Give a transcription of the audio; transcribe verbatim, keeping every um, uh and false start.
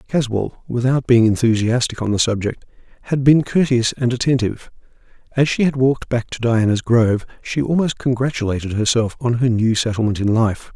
Caswell, without being enthusiastic on the subject, had been courteous and attentive. As she had walked back to Diana's Grove, she almost congratulated herself on her new settlement in life.